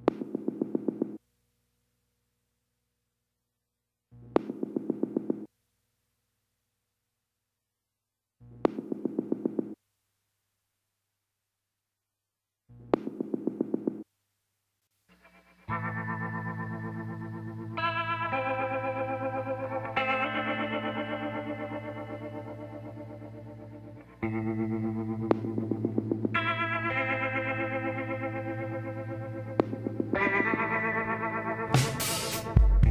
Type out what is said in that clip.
(no speech)